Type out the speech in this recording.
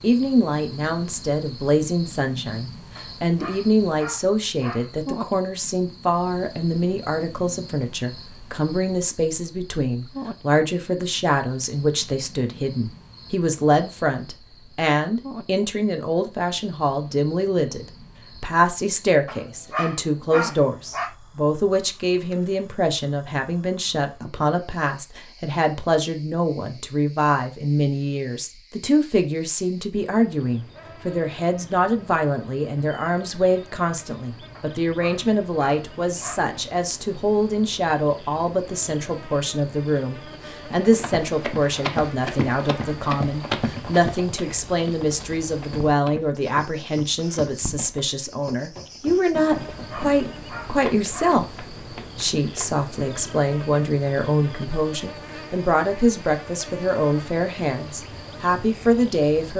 evening light now instead of blazing sunshine, and evening light so shaded that the corners seemed far and the many articles of furniture cumbering the spaces between larger for the shadows in which they stood hidden. He was led front, and, entering an old-fashioned hall dimly lighted, passed a staircase and 2 closed doors, both of which gave him the impression of having been shut upon a past it had pleasured no one to revive in many years. The 2 figures seemed to be arguing, for their heads nodded violently and their arms waved constantly, but the arrangement of light was such as to hold in shadow all but the central portion of the room, and this central portion held nothing out of the common, nothing to explain the mysteries of the dwelling or the apprehensions of its suspicious owner. "You were not quite yourself," she softly explained, wondering at her own composure, and brought up his breakfast with her own fair hands, happy for the day if